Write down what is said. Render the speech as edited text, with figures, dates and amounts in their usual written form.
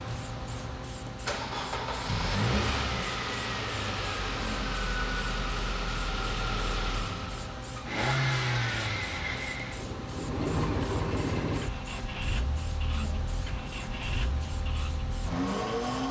(no speech)